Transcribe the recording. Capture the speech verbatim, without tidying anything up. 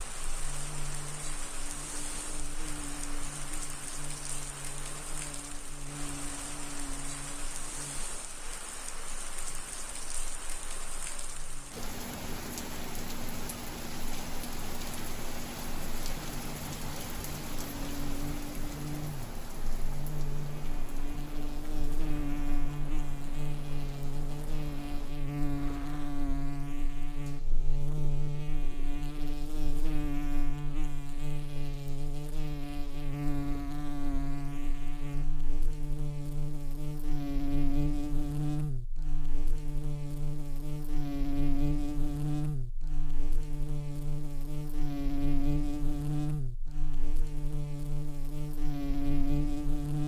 (no speech)